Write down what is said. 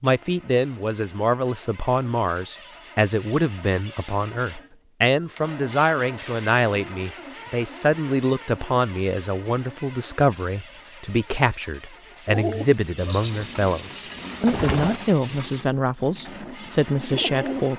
My feat then was as marvelous upon Mars as it would have been upon Earth, and from desiring to annihilate me, they suddenly looked upon me as a wonderful discovery to be captured and exhibited among their fellows. "I did not know, Mrs. Van Raffles," said Mrs. Shadd coldly.